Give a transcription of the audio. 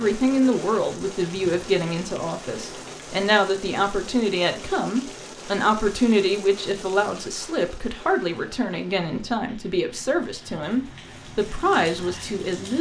everything in the world with the view of getting into office. And now that the opportunity had come, an opportunity which, if allowed to slip, could hardly return again in time to be of service to him, the prize was to elude